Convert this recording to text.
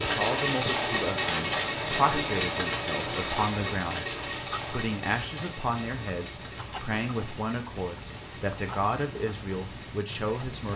saw the multitude of them, prostrated themselves upon the ground, putting ashes upon their heads, praying with one accord, that the God of Israel would show his mercy